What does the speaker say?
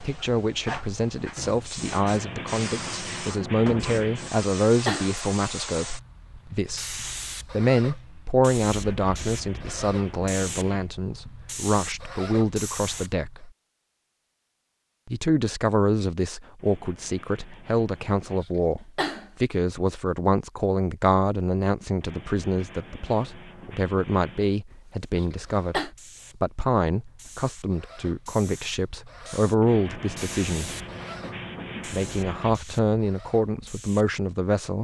picture which had presented itself to the eyes of the convicts was as momentary as are those of the thaumatoscope. This. The men, pouring out of the darkness into the sudden glare of the lanterns, rushed, bewildered, across the deck. The two discoverers of this awkward secret held a council of war. Vickers was for at once calling the guard and announcing to the prisoners that the plot, whatever it might be, had been discovered. But Pine, accustomed to convict ships, overruled this decision. Making a half-turn in accordance with the motion of the vessel,